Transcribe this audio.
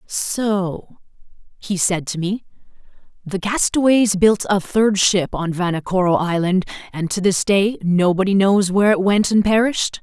"So," he said to me, "the castaways built a third ship on Vanikoro Island, and to this day nobody knows where it went and perished?"